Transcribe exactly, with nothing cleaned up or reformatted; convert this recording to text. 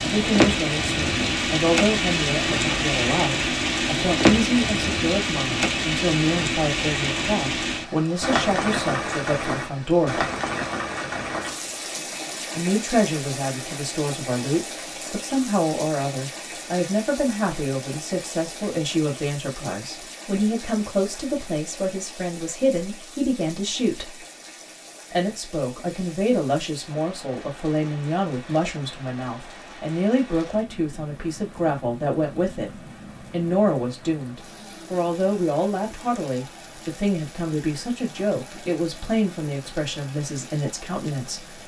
Everything was running smoothly, and although Henriette wasn't yet alive, I felt easy and secure of mind until near five thirty o'clock, when Missus Sharp herself drove up to the front door. A new treasure was added to the stores of our loot, but somehow or other, I have never been happy over the successful issue of the Enterprise. When he had come close to the place where his friend was hidden, he began to shoot. And it spoke, I conveyed a luscious morsel of filet mignon with mushrooms to my mouth, and nearly broke my tooth on a piece of gravel that went with it. And Nora was doomed, for although we all laughed heartily, the thing had come to be such a joke, it was plain from the expression of Missus Innit's countenance